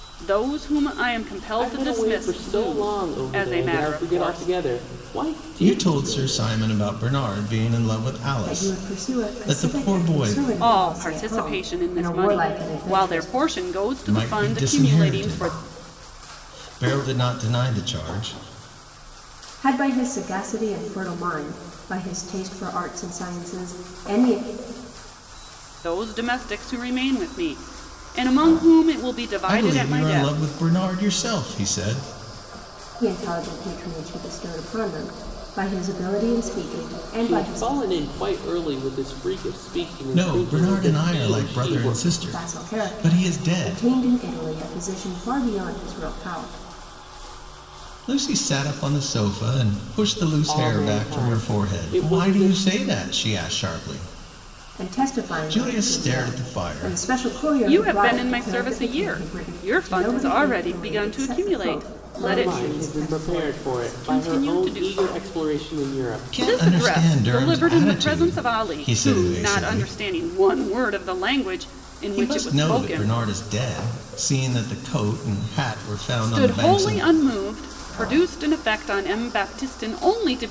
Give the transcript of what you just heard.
Those whom I am compelled to dismiss as a matter of course. Why? You told Sir Simon about Bernard being in love with Alice. That the poor boy... All participation in this money, while their portion goes to the fund accumulating for... Beryl did not deny the charge. Had by his sagacity and fertile mind, by his taste for arts and sciences, and those domestics who remain with me, and among whom it will be divided at my death. I believe you are in love with Bernard yourself, he said. The intelligent patronage he bestowed upon them, by his ability in speaking, and by his... fallen in quite early with his freak of speaking. No, Bernard and I are like brother and sister, but he is dead. Attained in Italy a position far beyond his real power. Lucy sat up on the sofa and pushed the loose hair back from her forehead. Why do you say that? She asked sharply. And testifying. Julia stared at the fire. And the special courier you have been in my service a year. Your fund has already begun to accumulate. Let it has been prepared for it by her own eager exploration in Europe. This address, delivered in the presence of Ali, who, not understanding one word of the language in which it was spoken, he must know that Bernard is dead, seeing that the coat and hat were found on the banks. Stood wholly unmoved, produced an effect on M. Baptistin only to